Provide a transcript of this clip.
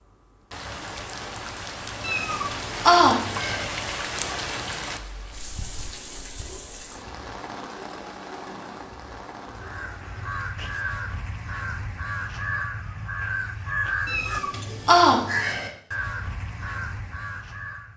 Oh, oh,